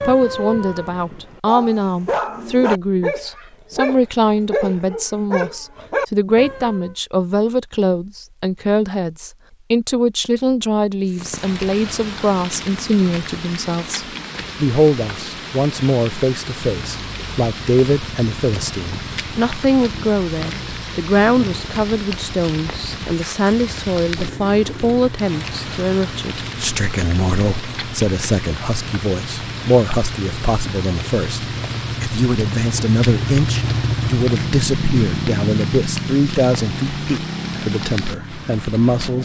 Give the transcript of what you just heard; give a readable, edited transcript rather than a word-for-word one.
Poets wandered about, arm in arm, through the grooves. Some reclined upon beds of moss, to the great damage of velvet clothes and curled heads, into which little dried leaves and blades of grass insinuated themselves. Behold us, once more face to face, like David and the Philistine. Nothing would grow there. The ground was covered with stones, and the sandy soil defied all attempts to enrich it. "Stricken mortal," said a second husky voice, more husky if possible than the first. "If you had advanced another inch, you would have disappeared down an abyss 3,000 feet deep for the temper, and for the muscles